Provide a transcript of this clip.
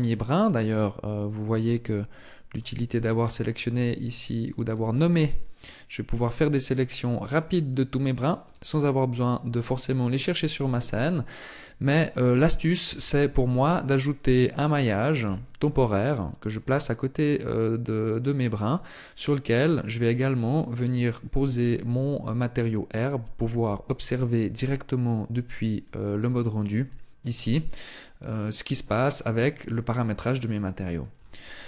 Brun. D'ailleurs, vous voyez que l'utilité d'avoir sélectionné ici ou d'avoir nommé, je vais pouvoir faire des sélections rapides de tous mes brins sans avoir besoin de forcément les chercher sur ma scène. Mais l'astuce, c'est pour moi d'ajouter un maillage temporaire que je place à côté de mes brins, sur lequel je vais également venir poser mon matériau herbe pour pouvoir observer directement depuis le mode rendu ici ce qui se passe avec le paramétrage de mes matériaux.